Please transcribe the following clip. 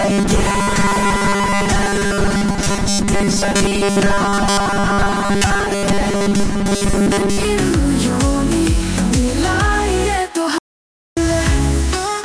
(no speech)